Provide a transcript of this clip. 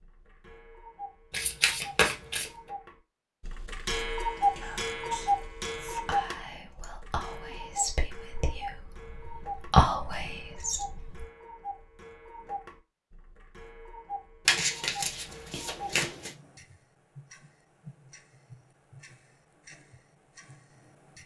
I will always be with you. Always.